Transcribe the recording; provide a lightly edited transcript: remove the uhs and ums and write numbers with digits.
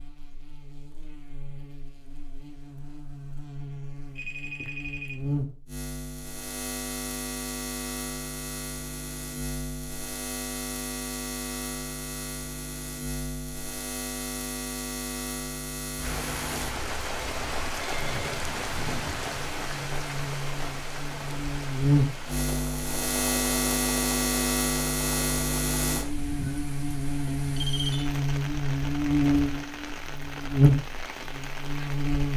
(no speech)